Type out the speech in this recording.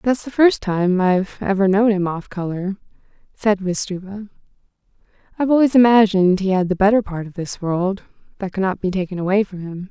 That's the first time I've ever known him off-color, said Wistuba. I've always imagined he had the better part of this world that could not be taken away from him.